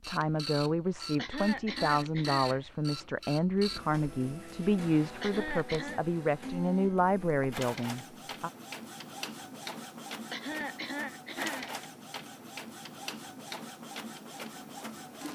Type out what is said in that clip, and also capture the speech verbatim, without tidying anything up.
time ago, we received twenty thousand dollars from Mister Andrew Carnegie to be used for the purpose of erecting a new library building.